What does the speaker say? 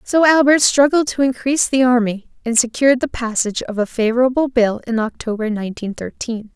So Albert struggled to increase the army and secured the passage of a favorable bill in October 1913.